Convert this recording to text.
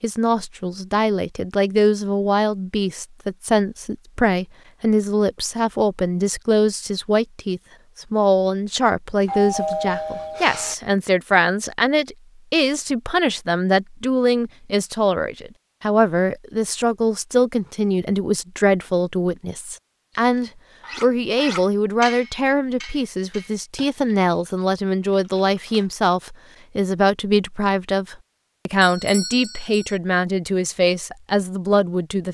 his nostrils dilated like those of a wild beast that scents its prey, and his lips, half open, disclosed his white teeth, small and sharp like those of the jackal. "Yes," answered Franz, "and it is to punish them that dueling is tolerated." However, the struggle still continued, and it was dreadful to witness. And, were he able, he would rather tear him to pieces with his teeth and nails than let him enjoy the life he himself is about to be deprived of. The Count, and deep hatred mounted to his face, as the blood would to the